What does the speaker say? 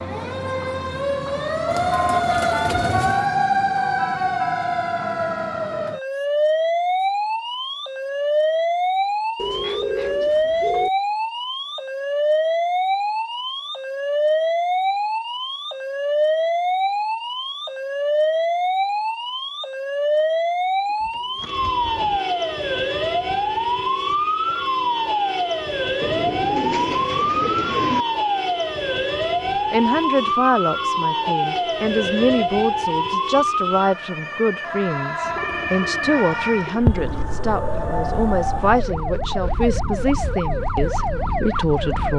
And 100 firelocks, my friend, and as many broadswords just arrived from good friends, and 200 or 300 stout fellows almost fighting which shall first possess them, retorted Flora.